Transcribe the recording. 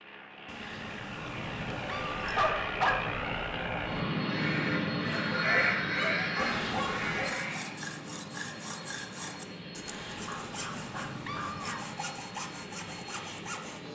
(no speech)